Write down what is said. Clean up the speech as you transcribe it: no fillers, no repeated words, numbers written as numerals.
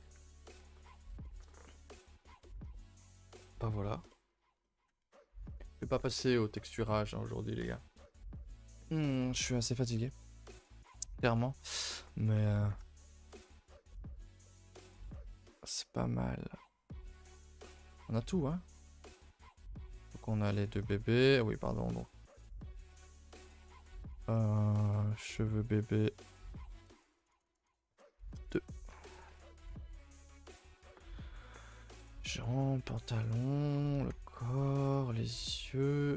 Bah voilà. Je vais pas passer au texturage hein, aujourd'hui les gars. Je suis assez fatigué. Clairement. Mais... c'est pas mal. On a tout hein. Donc on a les 2 bébés. Oui pardon donc. Cheveux bébé 2. Jambes, pantalon, le corps, les yeux.